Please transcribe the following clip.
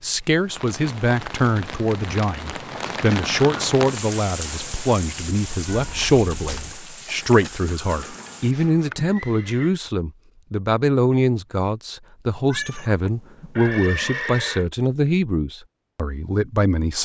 Scarce was his back turned toward the giant than the short sword of the latter was plunged beneath his left shoulder blade, straight through his heart. Even in the temple of Jerusalem, the Babylonians' gods, the host of heaven, were worshipped by certain of the Hebrews. Lit by many